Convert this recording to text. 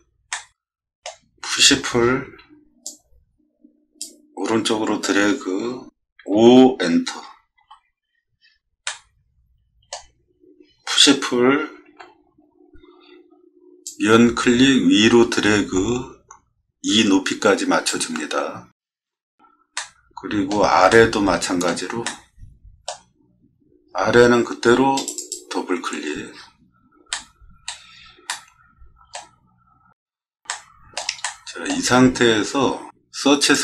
푸시풀 오른쪽으로 드래그 5 엔터. 푸시풀 연 클릭 위로 드래그 2 높이까지 맞춰줍니다. 그리고 아래도 마찬가지로 아래는 그대로 더블 클릭. 자, 이 상태에서 서치